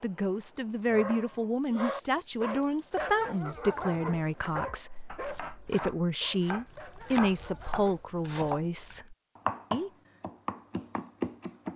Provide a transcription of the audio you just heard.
The ghost of the very beautiful woman whose statue adorns the fountain, declared Mary Cox. If it were she, in a sepulchral voice.